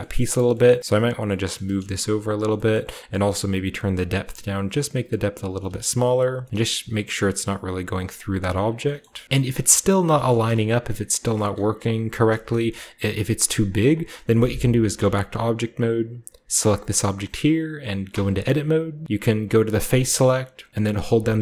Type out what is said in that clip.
piece a little bit. So I might want to just move this over a little bit and also maybe turn the depth down, just make the depth a little bit smaller and just make sure it's not really going through that object. And if it's still not aligning up, if it's still not working correctly, if it's too big, then what you can do is go back to object mode, select this object here and go into edit mode. You can go to the face select and then hold down